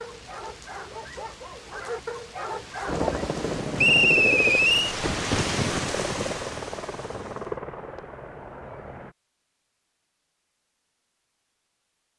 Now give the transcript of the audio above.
(no speech)